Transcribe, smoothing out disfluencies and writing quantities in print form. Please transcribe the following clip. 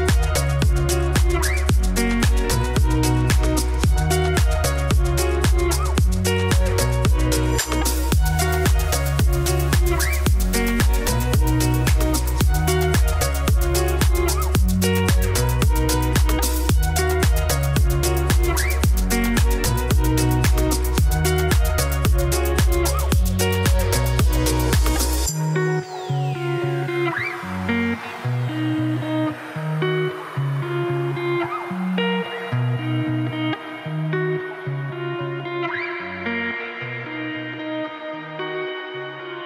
(no speech)